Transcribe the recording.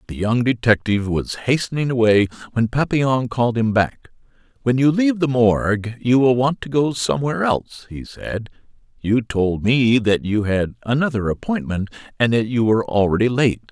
The young detective was hastening away when Papillon called him back. "When you leave the morgue, you will want to go somewhere else," he said. "You told me that you had another appointment and that you were already late.